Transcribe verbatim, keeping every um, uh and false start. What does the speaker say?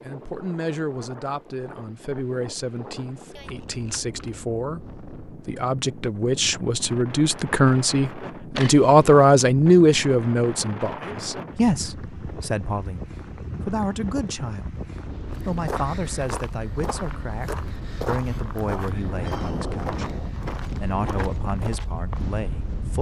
An important measure was adopted on February seventeenth, eighteen sixty-four, the object of which was to reduce the currency and to authorize a new issue of notes and bonds. "Yes," said Polly, "for thou art a good child, though my father says that thy wits are cracked," staring at the boy where he lay upon his couch. And Otto, upon his part, lay